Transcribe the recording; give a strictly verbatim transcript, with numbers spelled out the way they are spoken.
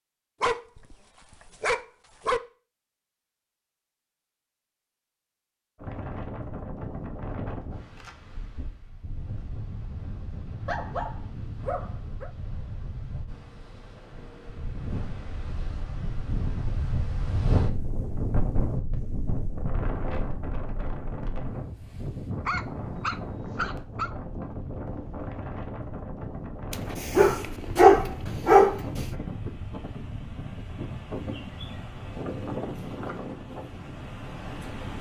(no speech)